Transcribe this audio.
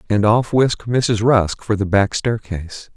and off whisked Mrs. Rusk for the back staircase.